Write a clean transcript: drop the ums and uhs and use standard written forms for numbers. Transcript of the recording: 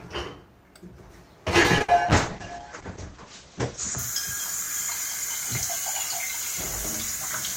(no speech)